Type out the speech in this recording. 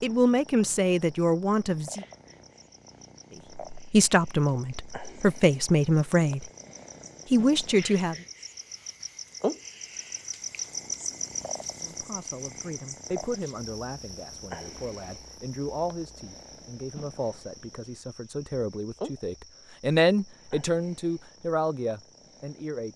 It will make him say that your want of zeal... He stopped a moment. Her face made him afraid. He wished her to have... an apostle of freedom. They put him under laughing gas one day, poor lad, and drew all his teeth, and gave him a false set because he suffered so terribly with toothache. And then it turned to neuralgia and earache.